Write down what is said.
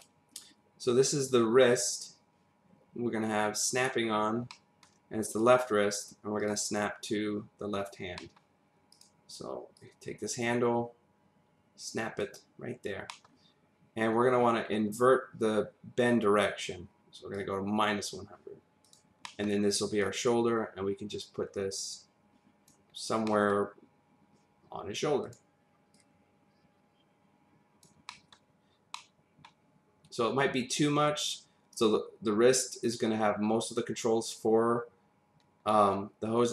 So this is the wrist we're going to have snapping on, and it's the left wrist, and we're going to snap to the left hand. So take this handle, snap it right there, and we're going to want to invert the bend direction. So we're going to go to -100, and then this will be our shoulder, and we can just put this somewhere on his shoulder. So it might be too much. So the wrist is going to have most of the controls for the hose